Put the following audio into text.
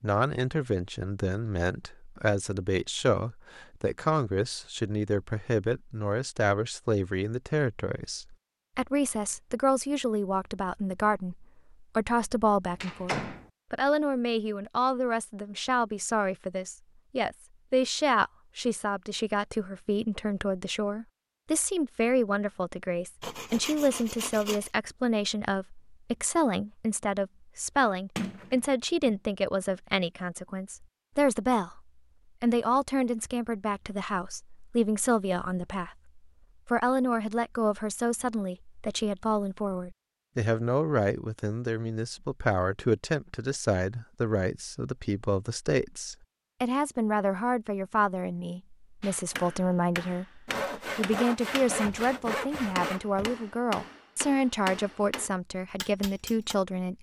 Non-intervention then meant, as the debates show, that Congress should neither prohibit nor establish slavery in the territories. At recess, the girls usually walked about in the garden, or tossed a ball back and forth. But Eleanor Mayhew and all the rest of them shall be sorry for this. Yes, they shall, she sobbed as she got to her feet and turned toward the shore. This seemed very wonderful to Grace, and she listened to Sylvia's explanation of excelling instead of spelling, and said she didn't think it was of any consequence. There's the bell. And they all turned and scampered back to the house, leaving Sylvia on the path. For Eleanor had let go of her so suddenly that she had fallen forward. They have no right within their municipal power to attempt to decide the rights of the people of the states. It has been rather hard for your father and me, Mrs. Fulton reminded her. We began to fear some dreadful thing had happened to our little girl. The officer in charge of Fort Sumter had given the two children an